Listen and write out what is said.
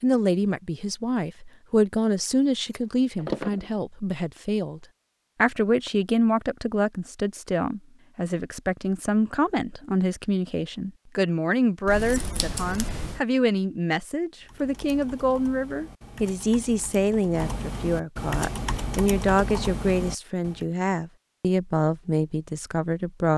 and the lady might be his wife, who had gone as soon as she could leave him to find help, but had failed. After which he again walked up to Gluck and stood still, as if expecting some comment on his communication. "Good morning, brother," said Hans. "Have you any message for the King of the Golden River?" "It is easy sailing after you are caught, and your dog is your greatest friend you have. The above may be discovered abroad